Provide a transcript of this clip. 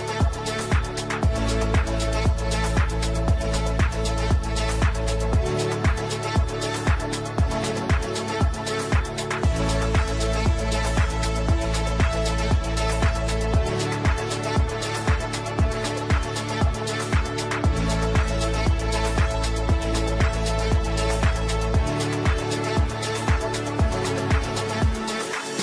(no speech)